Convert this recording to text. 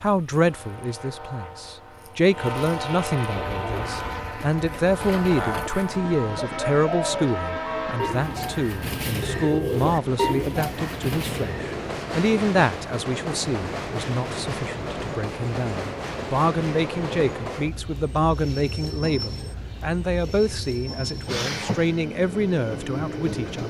How dreadful is this place! Jacob learnt nothing by all this, and it therefore needed 20 years of terrible schooling, and that too in a school marvellously adapted to his flesh. And even that, as we shall see, was not sufficient to break him down. Bargain-making Jacob meets with the bargain-making Laban, and they are both seen, as it were, straining every nerve to outwit each other